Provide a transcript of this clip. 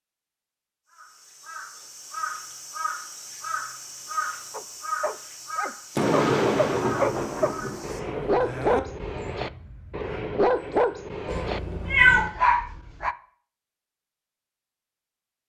(no speech)